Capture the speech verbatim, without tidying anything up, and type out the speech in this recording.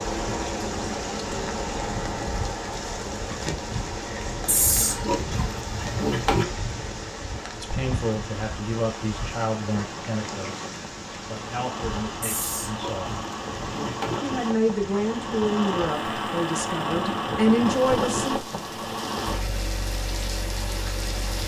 It's painful to have to give up these child-born chemicals, but Alfred takes himself. He had made the grand tour in Europe, they discovered, and enjoyed a